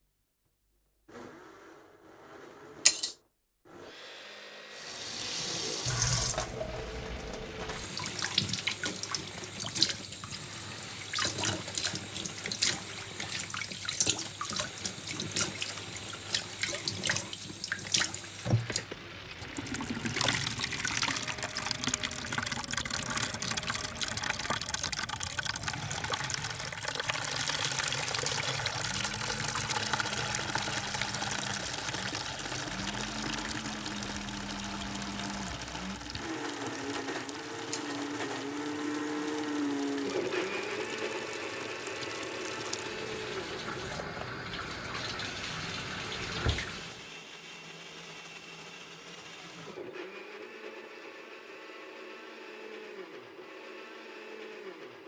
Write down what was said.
(no speech)